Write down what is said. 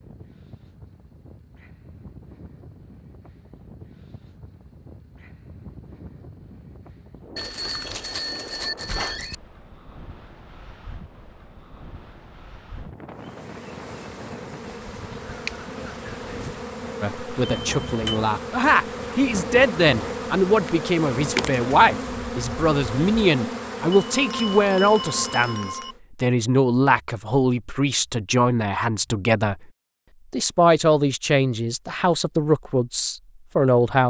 With a chuckling laugh. Aha! He is dead then! And what became of his fair wife, his brother's minion? I will take you where an altar stands. There is no lack of holy priests to join their hands together. Despite all these changes, the house of the Rookwoods, for an old house,